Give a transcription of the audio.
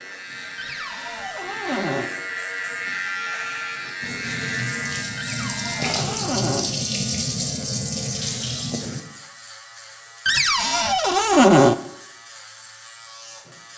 (no speech)